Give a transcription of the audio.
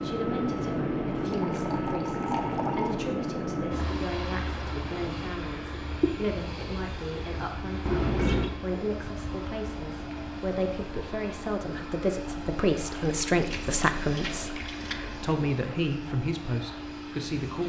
She lamented the fewness of the priests, and attributed to this the growing laxity of many families, living, it might be, in upland farms, or in inaccessible places, where they could but very seldom have the visits of the priest and the strength of the sacraments. Told me that he, from his post, could see the corpse